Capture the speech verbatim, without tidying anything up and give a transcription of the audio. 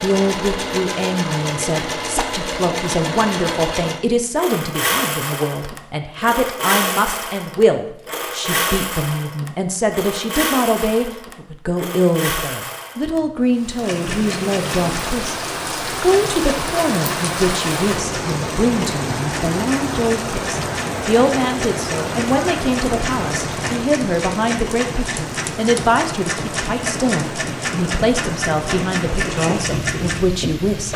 He only grew angry and said, "Such a cloak is a wonderful thing. It is seldom to be had in the world, and have it I must and will." She beat the maiden, and said that if she did not obey, it would go ill with her. Little green toad, whose leg doth twist, go to the corner of which you list, and bring to me the large old pixie. The old man did so, and when they came to the palace, he hid her behind the great picture, and advised her to keep quite still. And he placed himself behind the picture also, with which you wist.